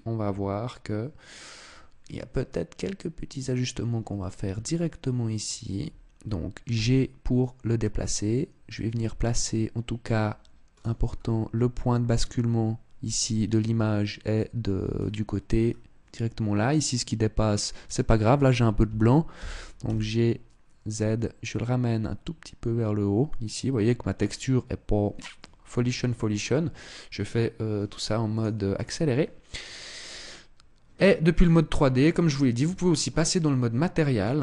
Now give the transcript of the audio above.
on va voir que il y a peut-être quelques petits ajustements qu'on va faire directement ici. Donc G pour le déplacer, je vais venir placer, en tout cas important, le point de basculement ici de l'image est du côté directement là. Ici ce qui dépasse, c'est pas grave, là j'ai un peu de blanc, donc G, Z, je le ramène un tout petit peu vers le haut. Ici vous voyez que ma texture est pas folichonne. Je fais tout ça en mode accéléré. Et depuis le mode 3D, comme je vous l'ai dit, vous pouvez aussi passer dans le mode matériel.